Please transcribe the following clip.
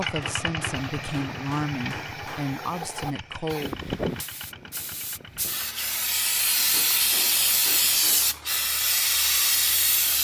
of Simpson became alarming and obstinate cold.